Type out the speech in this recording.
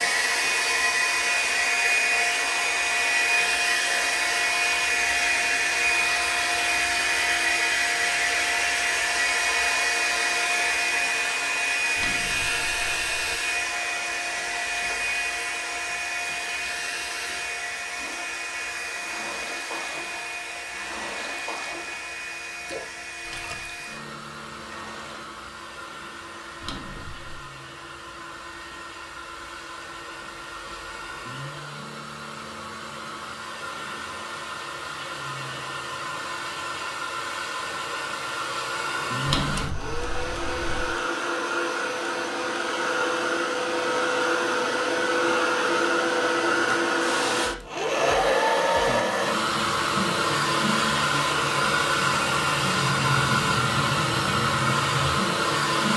(no speech)